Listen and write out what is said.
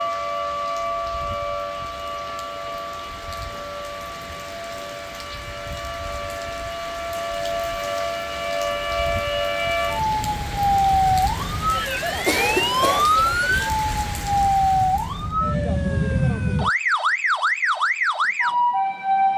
(no speech)